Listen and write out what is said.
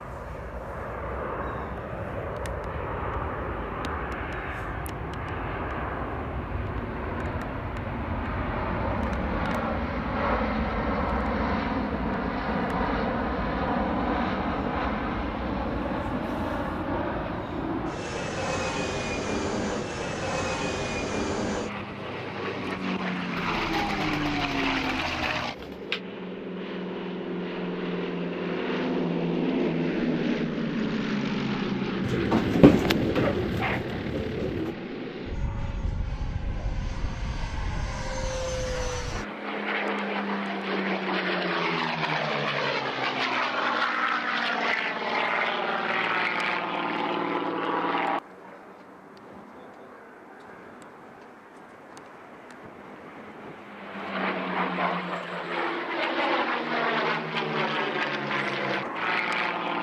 (no speech)